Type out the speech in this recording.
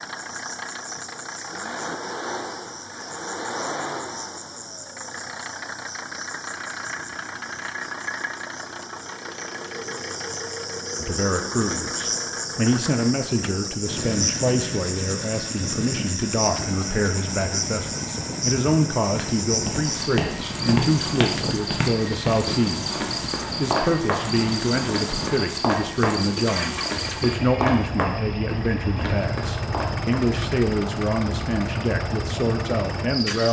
To Veracruz, and he sent a messenger to the Spanish viceroy there asking permission to dock and repair his battered vessels. At his own cost, he built 3 frigates and 2 sloops to explore the South Seas, his purpose being to enter the Pacific through the Strait of Magellan, which no Englishman had yet ventured to pass. English sailors were on the Spanish deck with swords out, and the